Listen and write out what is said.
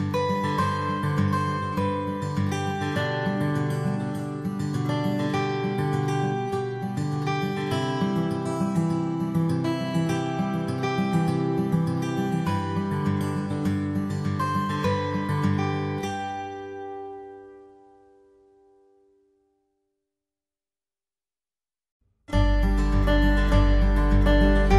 (no speech)